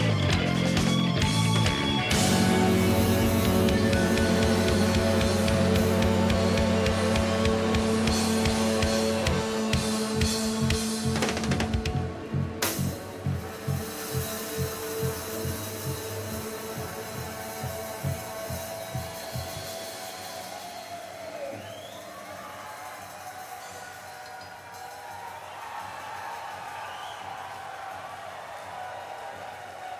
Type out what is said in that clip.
(no speech)